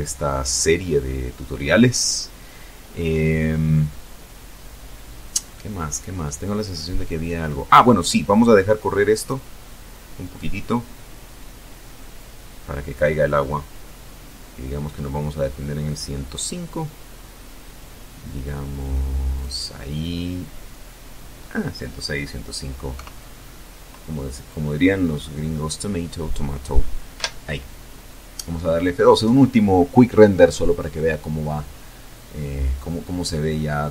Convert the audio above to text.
esta serie de tutoriales. ¿Qué más? Tengo la sensación de que había algo. Bueno, sí, vamos a dejar correr esto un poquitito para que caiga el agua. Y digamos que nos vamos a detener en el 105. Digamos ahí. 106, 105. Como dirían los gringos, tomato. Ahí. Vamos a darle F12, un último quick render solo para que vea cómo va, cómo se ve ya